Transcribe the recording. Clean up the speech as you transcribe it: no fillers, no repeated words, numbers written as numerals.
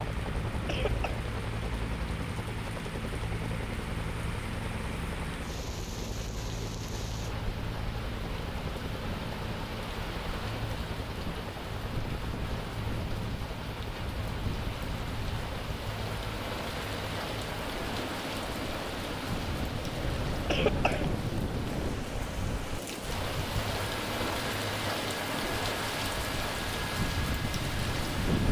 (no speech)